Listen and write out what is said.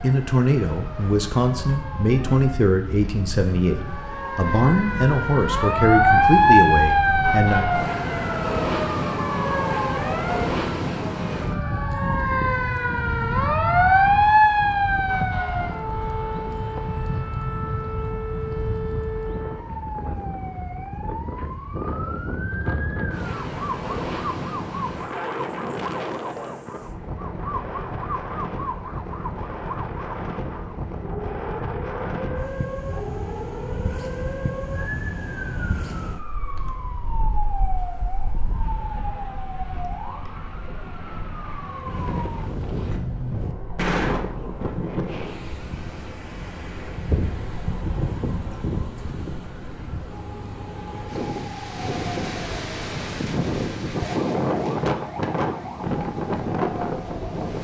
In a tornado in Wisconsin, May 23, 1878, a barn and a horse were carried completely away and